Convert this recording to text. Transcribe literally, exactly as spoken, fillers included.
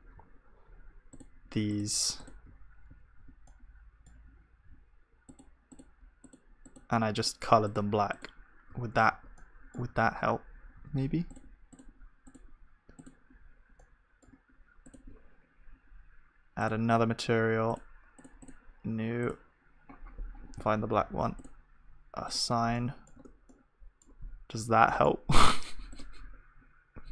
these, and I just colored them black. Would that would that help? Maybe. Add another material. New. Find the black one. Assign. Does that help?